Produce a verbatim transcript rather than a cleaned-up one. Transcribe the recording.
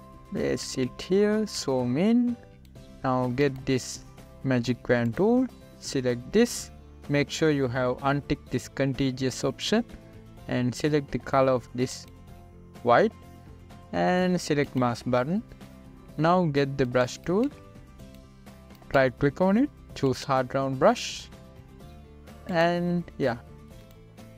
Place it here, zoom in. Now get this magic wand tool, select this, make sure you have unticked this contiguous option and select the color of this white and select mask button. Now get the brush tool, right click on it, choose hard round brush, and yeah,